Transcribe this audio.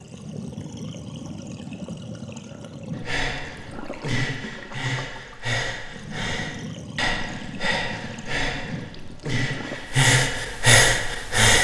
(no speech)